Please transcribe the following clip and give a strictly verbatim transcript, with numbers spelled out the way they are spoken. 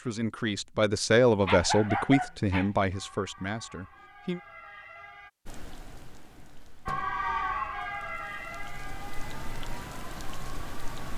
which was increased by the sale of a vessel bequeathed to him by his first master. He